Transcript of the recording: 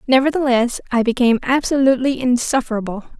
Nevertheless, I became absolutely insufferable.